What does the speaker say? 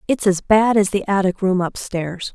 It's as bad as the attic room upstairs.